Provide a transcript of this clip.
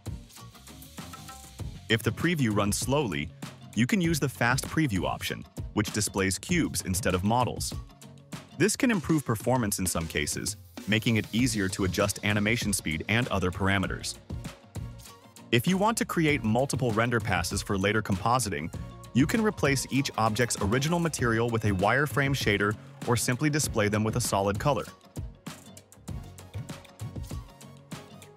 If the preview runs slowly, you can use the Fast Preview option, which displays cubes instead of models. This can improve performance in some cases, making it easier to adjust animation speed and other parameters. If you want to create multiple render passes for later compositing, you can replace each object's original material with a wireframe shader or simply display them with a solid color.